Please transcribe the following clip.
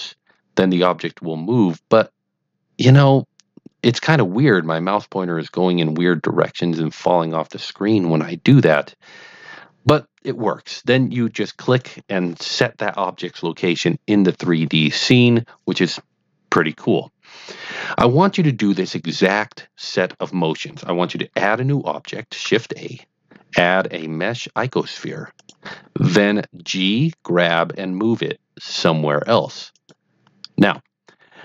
then the object will move. But, you know, it's kind of weird. My mouse pointer is going in weird directions and falling off the screen when I do that. But it works. Then you just click and set that object's location in the 3D scene, which is pretty cool. I want you to do this exact set of motions. I want you to add a new object, Shift A, add a mesh icosphere, then G, grab and move it somewhere else. Now,